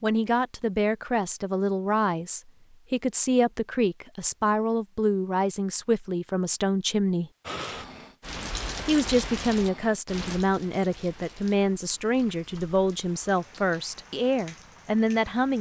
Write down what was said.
When he got to the bare crest of a little rise, he could see up the creek a spiral of blue rising swiftly from a stone chimney. He was just becoming accustomed to the mountain etiquette that commands a stranger to divulge himself first. The air, and then that humming